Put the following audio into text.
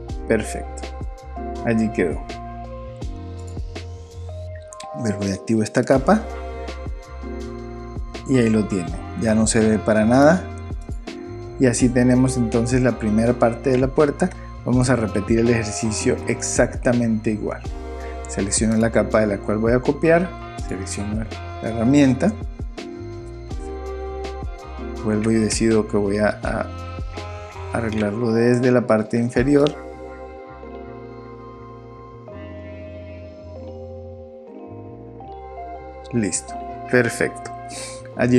Perfecto. Allí quedó. Voy a activar esta capa y ahí lo tiene. Ya no se ve para nada. Y así tenemos entonces la primera parte de la puerta. Vamos a repetir el ejercicio exactamente igual. Selecciono la capa de la cual voy a copiar. Selecciono la herramienta. Vuelvo y decido que voy a arreglarlo desde la parte inferior. Listo, perfecto. Allí